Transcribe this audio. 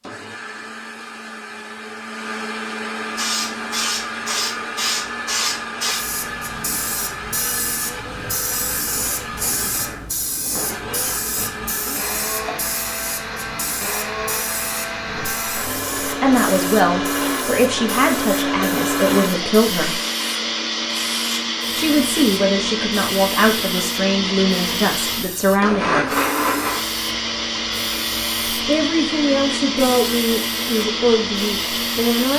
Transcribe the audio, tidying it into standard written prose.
And that was well, for if she had touched Agnes, it would have killed her. She would see whether she could not walk out of the strange luminous dust that surrounded her. Everything else about me is ugly, and when I